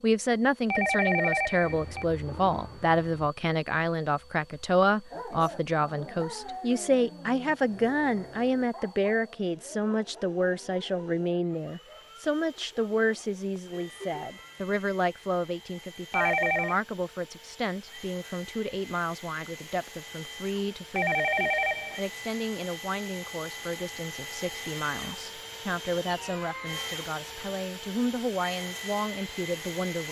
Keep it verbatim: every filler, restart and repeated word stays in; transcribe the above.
We have said nothing concerning the most terrible explosion of all, that of the volcanic island off Krakatoa, off the Javan coast. You say, I have a gun. I am at the barricade. So much the worse, I shall remain there. So much the worse is easily said. The river-like flow of eighteen fifty-five was remarkable for its extent, being from two to eight miles wide with a depth of from three to three hundred feet, and extending in a winding course for a distance of sixty miles. Chapter without some reference to the goddess Pele, to whom the Hawaiians long imputed the wonder